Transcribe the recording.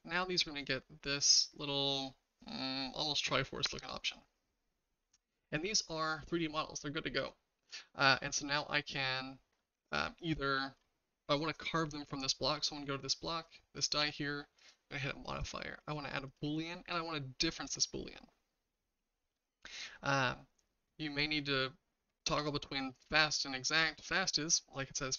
now these are going to get this little almost Triforce looking option. And these are 3D models. They're good to go. And so now I can either, if I want to carve them from this block, so I'm going to go to this block, this die here, I'm going to hit a modifier. I want to add a Boolean, and I want to difference this Boolean. You may need to toggle between fast and exact. Fast is, like it says,